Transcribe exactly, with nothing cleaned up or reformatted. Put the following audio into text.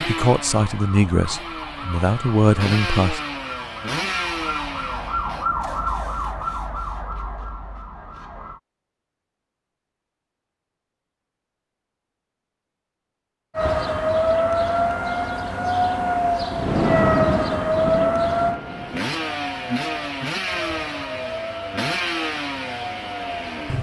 he caught sight of the negress, and without a word having passed,